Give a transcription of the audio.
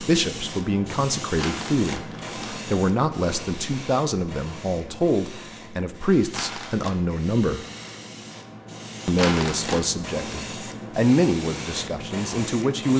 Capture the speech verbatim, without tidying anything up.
bishops were being consecrated freely. There were not less than two thousand of them all told, and of priests an unknown number. Manlius was subjected, and many were the discussions into which he was